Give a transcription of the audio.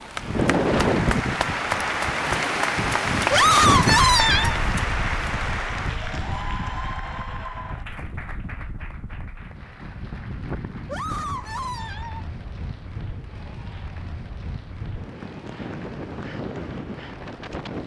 (no speech)